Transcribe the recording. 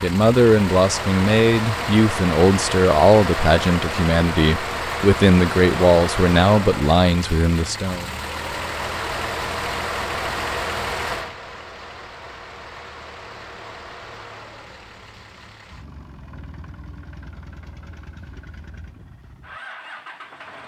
Mother and blossoming maid, youth and oldster, all the pageant of humanity within the great walls were now but lines within the stone.